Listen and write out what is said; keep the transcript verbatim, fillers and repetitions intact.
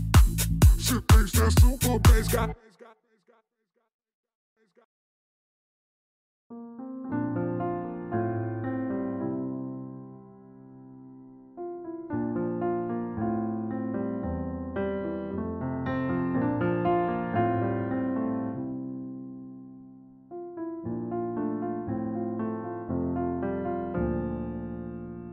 She thinks that super bass got.